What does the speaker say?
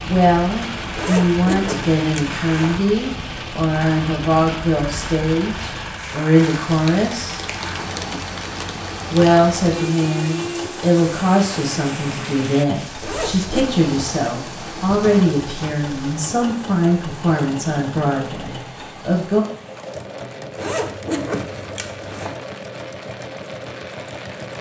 Well, do you want to get in candy, or the vaudeville stage, or in the chorus? Well, said the man, it'll cost you something to do that. She pictured herself already appearing in some fine performance on Broadway of